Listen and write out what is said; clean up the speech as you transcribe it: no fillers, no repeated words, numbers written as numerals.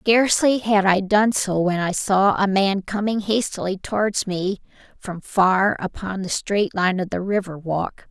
Scarcely had I done so when I saw a man coming hastily towards me from far upon the straight line of the river walk.